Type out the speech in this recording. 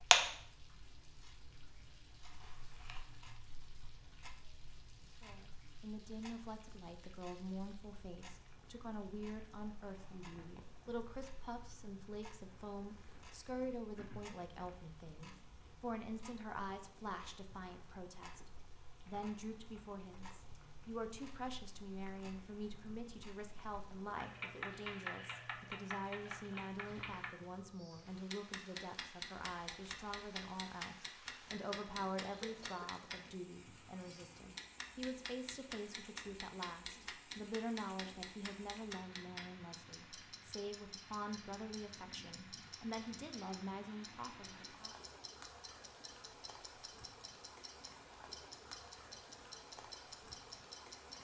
In the dim reflected light, the girl's mournful face took on a weird, unearthly beauty. Little crisp puffs and flakes of foam scurried over the point like elfin things. For an instant her eyes flashed defiant protest, then drooped before his. "You are too precious to me, Marion, for me to permit you to risk health and life if it were dangerous." But the desire to see Magdalene captive once more and to look into the depths of her eyes was stronger than all else, and overpowered every throb of duty and resistance. He was face to face with the truth at last, the bitter knowledge that he had never loved Marion Lesley, save with a fond brotherly affection, and that he did love Magdalene Crawford.